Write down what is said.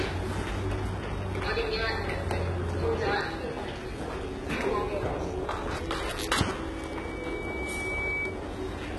(no speech)